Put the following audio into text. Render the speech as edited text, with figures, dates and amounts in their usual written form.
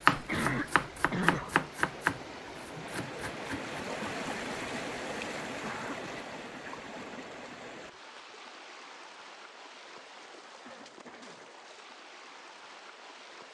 (no speech)